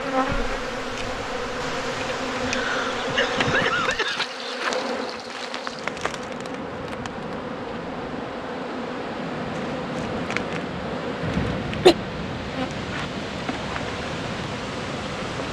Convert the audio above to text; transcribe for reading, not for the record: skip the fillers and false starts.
(no speech)